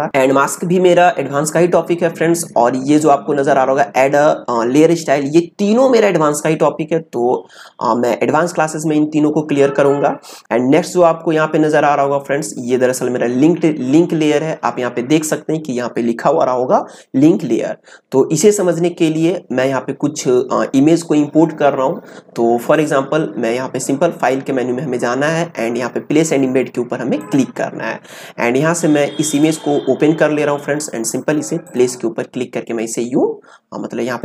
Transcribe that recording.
And mask भी मेरा advance का ही टॉपिक है फ्रेंड्स, और ये जो आपको नजर आ रहा होगा एड अ लेयर स्टाइल, ये तीनों मेरा एडवांस का ही टॉपिक है। तो मैं एडवांस क्लासेस में इन तीनों को क्लियर करूंगा। एंड नेक्स्ट जो आपको यहाँ पे नजर आ रहा होगा फ्रेंड्स, ये दरअसल मेरा लिंक लेयर है। आप यहाँ पे देख सकते हैं कि यहाँ पे लिखा हुआ रहा होगा लिंक लेयर। तो इसे समझने के लिए मैं यहाँ पे कुछ इमेज को इंपोर्ट कर रहा हूँ। तो फॉर एग्जांपल मैं यहाँ पे सिंपल फाइल के मेन्यू में हमें जाना है एंड यहाँ पे प्लेस एंड इम्बेड के ऊपर हमें क्लिक करना है। एंड यहाँ से मैं इस इमेज को ओपन कर ले रहा हूँ फ्रेंड्स, एंड सिंपल इसे प्लेस के ऊपर क्लिक करके मैं इसे यूं मतलब यहाँ